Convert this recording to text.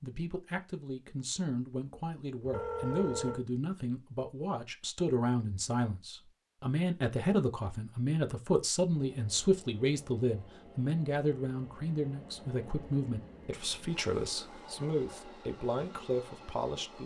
The people actively concerned went quietly to work, and those who could do nothing but watch stood around in silence. A man at the head of the coffin, a man at the foot, suddenly and swiftly raised the lid. The men gathered round, craned their necks with a quick movement. It was featureless, smooth, a blind cliff of polished